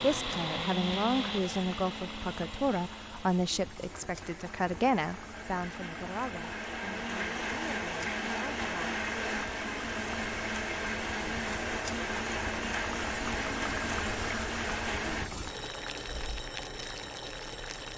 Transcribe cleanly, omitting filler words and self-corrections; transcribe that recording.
This pirate, having long cruised in the Gulf of Pakatora on the ship expected to Cartagena, bound for Nicaragua.